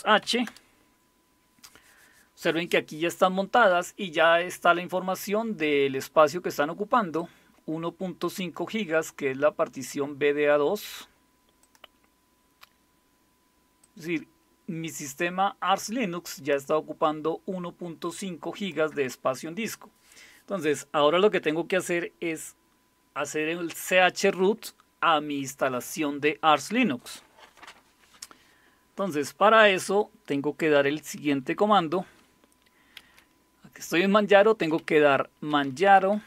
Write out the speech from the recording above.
H. Observen que aquí ya están montadas y ya está la información del espacio que están ocupando. 1.5 gigas, que es la partición BDA2. Es decir, mi sistema Arch Linux ya está ocupando 1.5 gigas de espacio en disco. Entonces, ahora lo que tengo que hacer es hacer el chroot a mi instalación de Arch Linux. Entonces, para eso tengo que dar el siguiente comando. Aquí estoy en Manjaro, tengo que dar manjaro